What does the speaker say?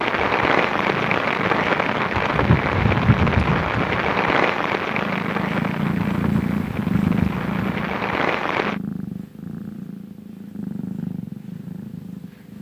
(no speech)